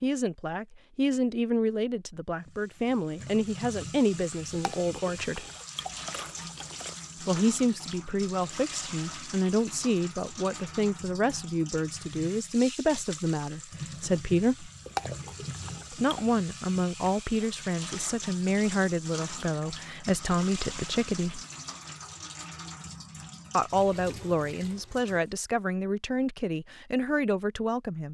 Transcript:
He isn't black, he isn't even related to the blackbird family, and he hasn't any business in the old orchard. Well, he seems to be pretty well fixed here, and I don't see but what the thing for the rest of you birds to do is to make the best of the matter, said Peter. Not one among all Peter's friends is such a merry-hearted little fellow as Tommy Tit the Chickadee. Thought all about Glory and his pleasure at discovering the returned kitty and hurried over to welcome him.